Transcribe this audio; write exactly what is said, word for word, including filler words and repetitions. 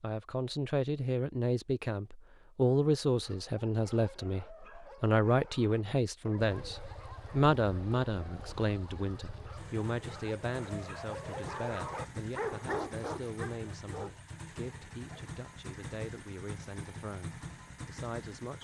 I have concentrated here at Naseby Camp all the resources heaven has left to me, and I write to you in haste from thence. Madam, madam, exclaimed De Winter, your Majesty abandons yourself to despair, and yet perhaps there still remains some hope. Give to each a duchy the day that we reascend the throne. Besides, as much